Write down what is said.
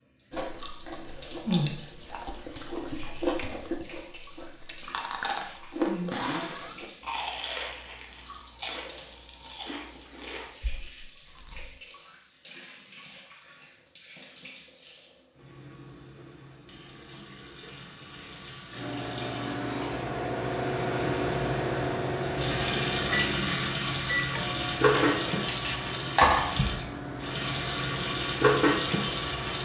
Mm. Mm.